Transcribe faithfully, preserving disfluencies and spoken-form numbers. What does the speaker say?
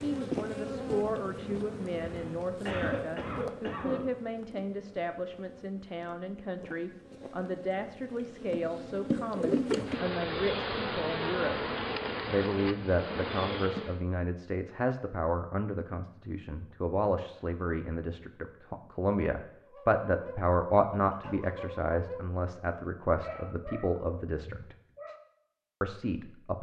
He was one of a score or two of men in North America who could have maintained establishments in town and country on the dastardly scale so common among rich people in Europe. They believed that the Congress of the United States has the power under the Constitution to abolish slavery in the District of Columbia, but that the power ought not to be exercised unless at the request of the people of the district. Her seat